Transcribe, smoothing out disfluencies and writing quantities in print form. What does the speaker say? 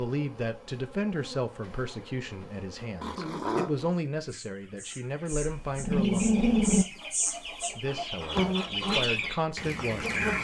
believed that to defend herself from persecution at his hands, it was only necessary that she never let him find her alone. This, however, required constant watching.